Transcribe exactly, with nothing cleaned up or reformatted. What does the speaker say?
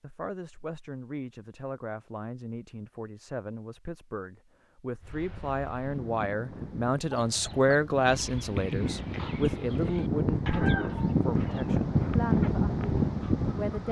The farthest western reach of the telegraph lines in eighteen forty-seven was Pittsburgh, with three-ply iron wire mounted on square glass insulators with a little wooden pent roof for protection.